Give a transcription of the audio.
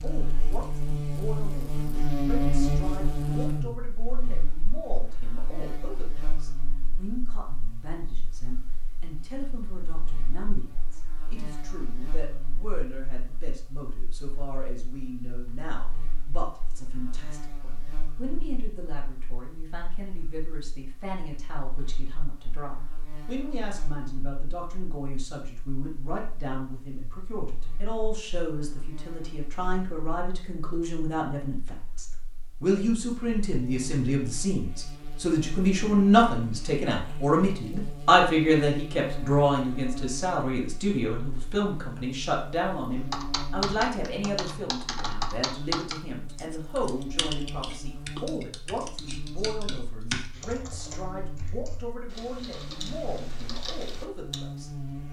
Oh, what? Oh no. Freddy Stride walked over to Gordon and mauled him all over the place. Wing Cotton bandages him and telephoned for a doctor and ambulance. It is true that Werner had the best motive so far as we know now, but it's a fantastic one. When we entered the laboratory, we found Kennedy vigorously fanning a towel which he'd hung up to dry. When we asked Manton about the Dr. and Goya subject, we went right down with him and procured it. It all shows the futility of trying to arrive at a conclusion without definite facts. Will you superintend the assembly of the scenes, so that you can be sure nothing is taken out or omitted? I figure that he kept drawing against his salary at the studio until the film company shut down on him. I would like to have any other film to go out there delivered to him, and the whole join the prophecy. All at once he boiled over and with great strides walked over to Gordon and mauled him all over the place.